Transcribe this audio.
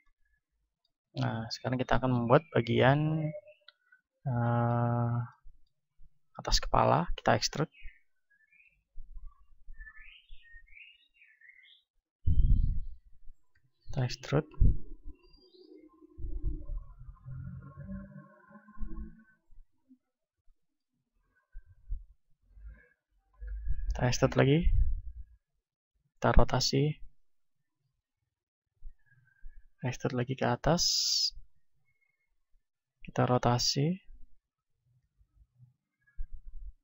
Nah, sekarang kita akan membuat bagian atas kepala, kita extrude. Kita extrude. Kita extrude lagi. Kita rotasi. Extrude lagi ke atas. Kita rotasi.